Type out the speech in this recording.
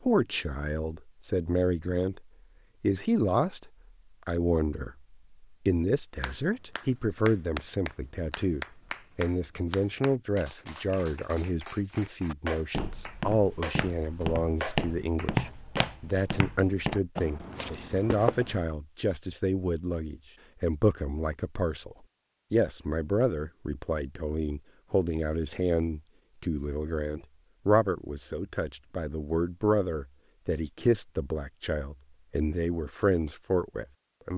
"Poor child," said Mary Grant. "Is he lost, I wonder? In this desert?" He preferred them simply tattooed, and this conventional dress jarred on his preconceived notions. All Oceania belongs to the English. That's an understood thing. They send off a child just as they would luggage, and book 'em like a parcel. "Yes, my brother," replied Toline, holding out his hand to little Grant. Robert was so touched by the word brother that he kissed the black child, and they were friends forthwith.